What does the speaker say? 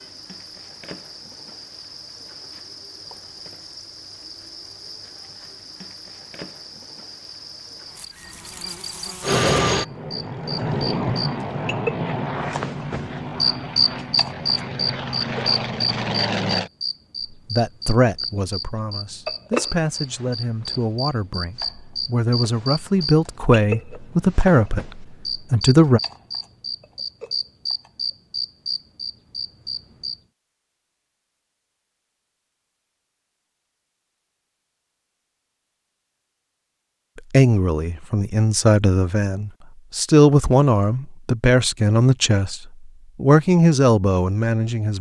That threat was a promise. This passage led him to a water brink, where there was a roughly built quay with a parapet, and to the right. Angrily from the inside of the van, still with one arm, the bearskin on the chest, working his elbow and managing his